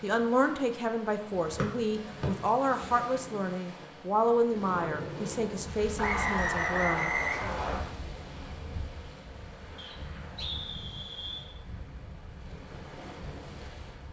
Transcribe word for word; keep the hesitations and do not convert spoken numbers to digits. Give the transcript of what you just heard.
The unlearned take heaven by force, and we, with all our heartless learning, wallow in the mire. He sank his face in his hands and groaned.